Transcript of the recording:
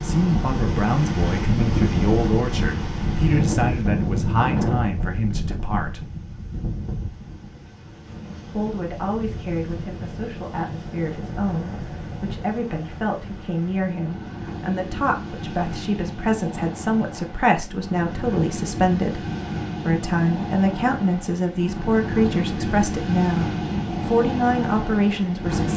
Seeing Farmer Brown's boy coming through the Old Orchard, Peter decided that it was high time for him to depart. Boldwood always carried with him a social atmosphere of his own, which everybody felt who came near him, and the talk which Bathsheba's presence had somewhat suppressed was now totally suspended for a time, and the countenances of these poor creatures expressed it now. 49 operations were successful